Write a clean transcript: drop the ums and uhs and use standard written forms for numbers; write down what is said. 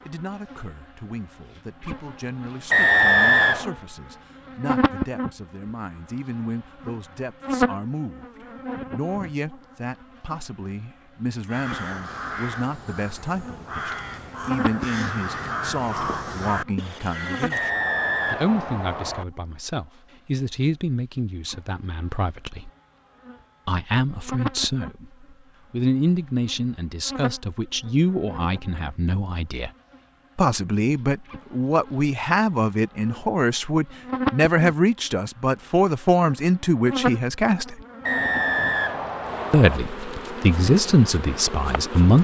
It did not occur to Wingfold that people generally stooped only to surfaces, not the depths of their minds, even when those depths are moved; nor yet that possibly Mrs. Ramshorn was not the best type of a Christian, even in his soft walking congregation. The only thing I've discovered by myself is that he has been making use of that man privately. I am afraid so, with an indignation and disgust of which you or I can have no idea. Possibly, but what we have of it in Horace would never have reached us but for the forms into which he has cast it. Thirdly, the existence of these spies among